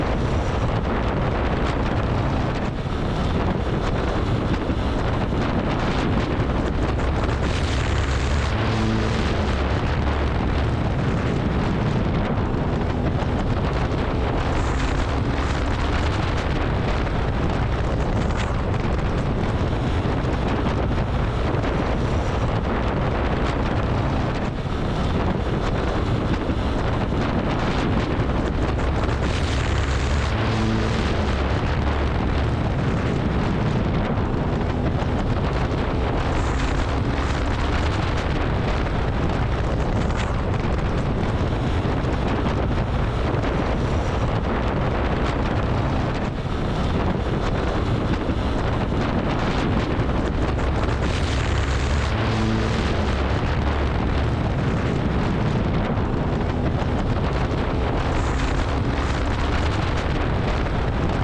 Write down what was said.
(no speech)